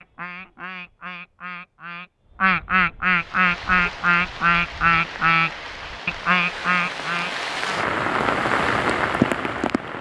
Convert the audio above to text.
(no speech)